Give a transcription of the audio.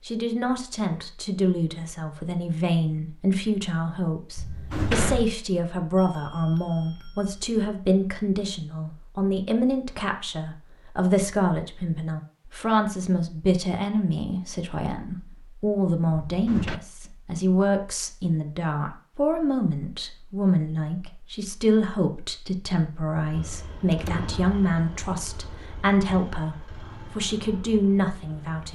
She did not attempt to delude herself with any vain and futile hopes. The safety of her brother Armand was to have been conditional on the imminent capture of the Scarlet Pimpernel, France's most bitter enemy, citoyenne, all the more dangerous as he works in the dark. For a moment, woman-like, she still hoped to temporize, make that young man trust and help her, for she could do nothing without him.